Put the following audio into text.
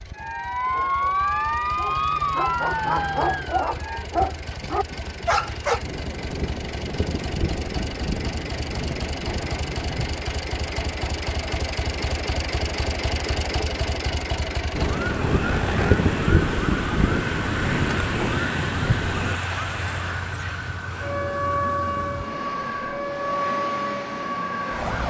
(no speech)